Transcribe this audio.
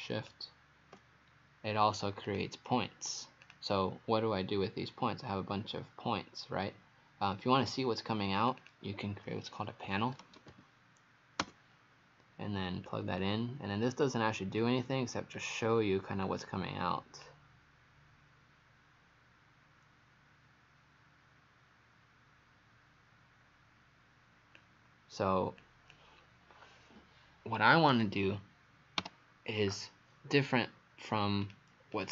shift, it also creates points. So what do I do with these points? I have a bunch of points, right? If you want to see what's coming out, you can create what's called a panel, and then plug that in. And then this doesn't actually do anything except just show you kind of what's coming out. So what I want to do is different from